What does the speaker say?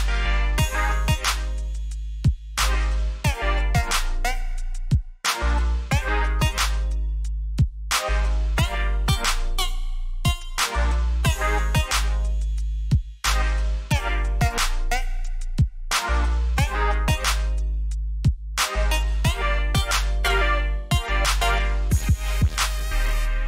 (no speech)